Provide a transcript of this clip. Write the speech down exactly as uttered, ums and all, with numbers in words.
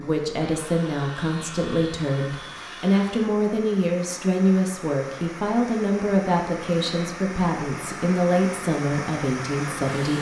which Edison now constantly turned, and after more than a year's strenuous work, he filed a number of applications for patents in the late summer of eighteen seventy-eight.